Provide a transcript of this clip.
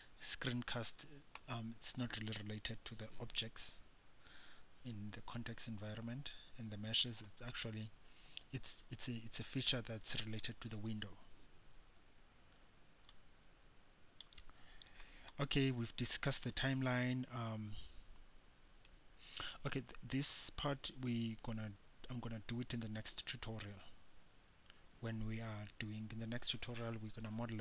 screencast, it's not really related to the objects in the context environment, and the meshes, it's actually it's a feature that's related to the window. Okay, we've discussed the timeline. Okay, this part I'm gonna do it in the next tutorial. When we are doing in the next tutorial, we're gonna model